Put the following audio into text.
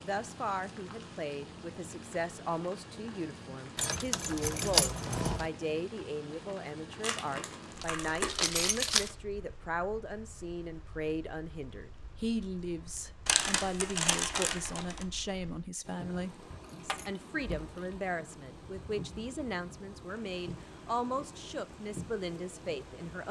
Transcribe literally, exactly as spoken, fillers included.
Thus far, he had played, with a success almost too uniform, his dual role. By day, the amiable amateur of art, by night, the nameless mystery that prowled unseen and preyed unhindered. He lives, and by living he has brought dishonour and shame on his family. And freedom from embarrassment, with which these announcements were made, almost shook Miss Belinda's faith in her